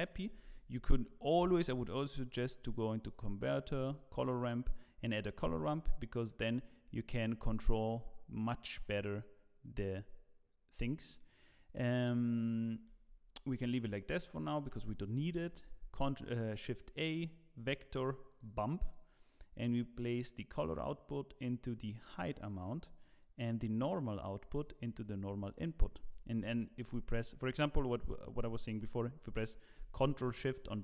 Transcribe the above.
happy, you could always, I would also suggest to go into converter, color ramp, and add a color ramp, because then you can control much better the things. We can leave it like this for now because we don't need it. Shift A, vector, bump, and we place the color output into the height amount and the normal output into the normal input. And if we press, for example, what I was saying before, if we press Ctrl Shift on